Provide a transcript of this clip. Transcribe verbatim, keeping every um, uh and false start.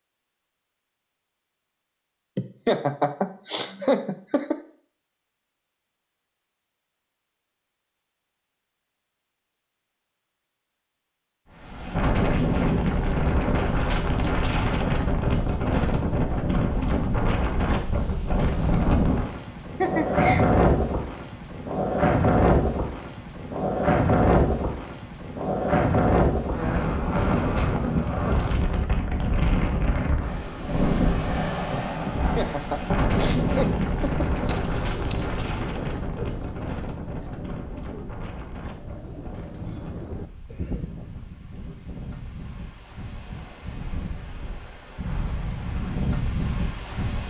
Yeah.